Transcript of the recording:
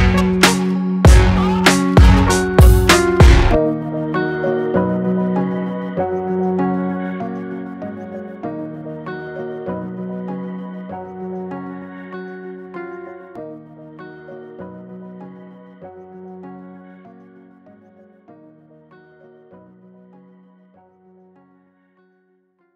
(no speech)